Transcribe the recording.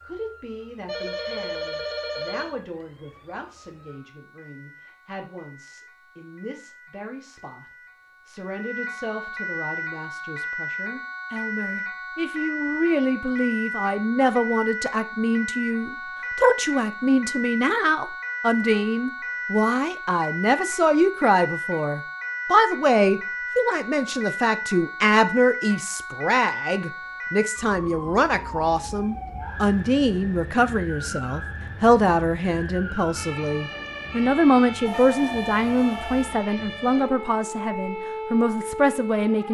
Could it be that the hand, now adorned with Ralph's engagement ring, had once, in this very spot, surrendered itself to the riding master's pressure? Elmer, if you really believe I never wanted to act mean to you, don't you act mean to me now. Undine, why, I never saw you cry before. By the way, you might mention the fact to Abner E. Spragg next time you run across him. Undine, recovering herself, held out her hand impulsively. In another moment she had burst into the dining room of 27 and flung up her paws to heaven, her most expressive way of making